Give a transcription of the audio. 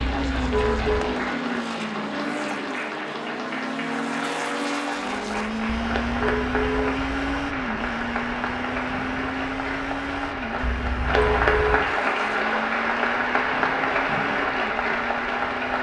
(no speech)